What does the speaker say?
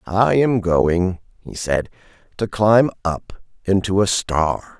"I am going," he said, "to climb up into a star."